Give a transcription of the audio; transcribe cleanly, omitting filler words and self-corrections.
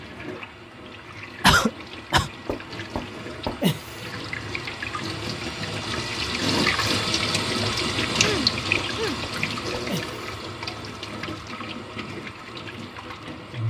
(no speech)